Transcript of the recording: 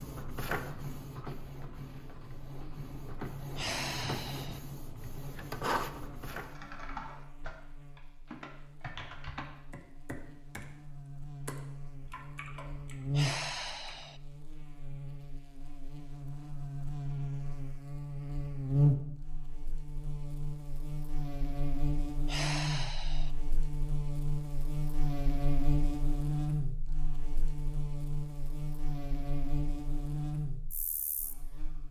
(no speech)